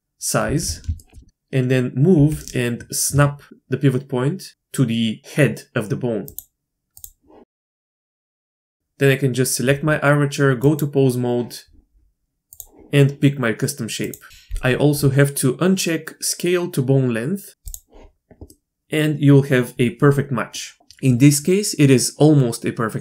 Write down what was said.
size, and then move and snap the pivot point to the head of the bone. Then I can just select my armature, go to pose mode, and pick my custom shape. I also have to uncheck scale to bone length, and you'll have a perfect match. In this case, it is almost a perfect